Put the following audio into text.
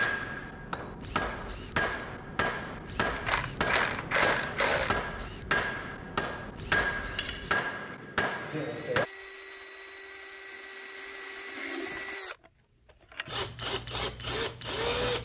(no speech)